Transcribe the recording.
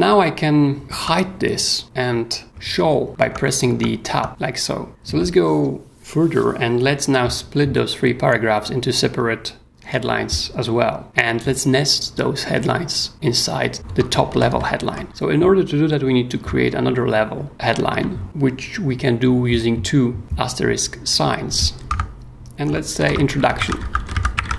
Now I can hide this and show by pressing the tab like so. So let's go further and let's now split those 3 paragraphs into separate headlines as well. And let's nest those headlines inside the top level headline. So in order to do that, we need to create another level headline, which we can do using 2 asterisk signs. And let's say introduction.